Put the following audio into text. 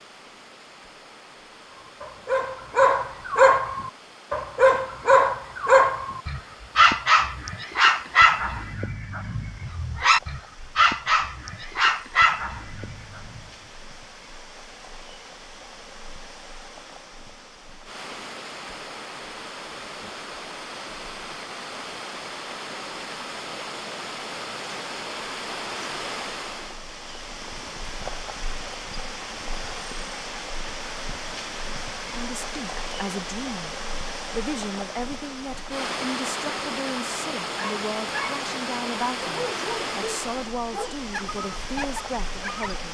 As a dream, the vision of everything he had called indestructible and safe in the world crashing down about him, like solid walls do before the fierce breath of a hurricane.